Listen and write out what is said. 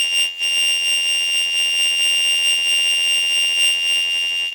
(no speech)